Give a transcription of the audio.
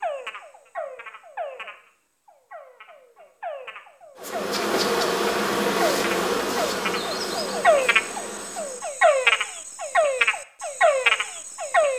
(no speech)